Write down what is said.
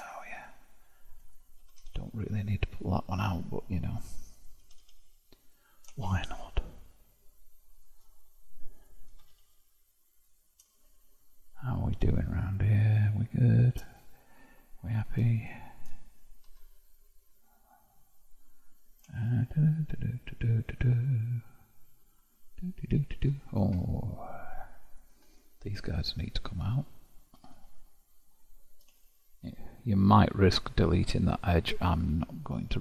Oh yeah. Don't really need to pull that one out, but you know. Why not? How are we doing around here? We good? We happy? Oh, these guys need to come out. You might risk deleting that edge. I'm not going to